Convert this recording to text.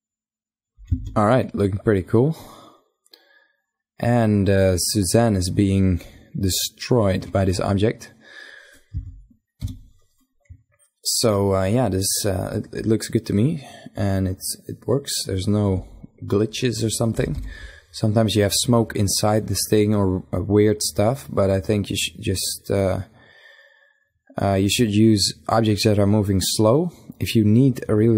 All right, looking pretty cool. And Suzanne is being destroyed by this object. So yeah, this it looks good to me, and it works. There's no glitches or something. Sometimes you have smoke inside this thing or weird stuff, but I think you should just you should use objects that are moving slow. If you need a really